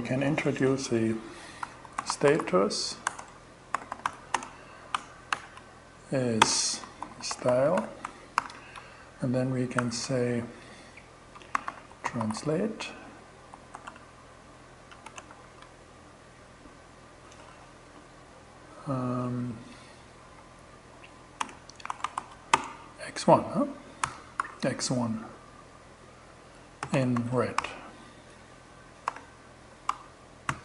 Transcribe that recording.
We can introduce the status as style, and then we can say translate x1, huh? x1 in red.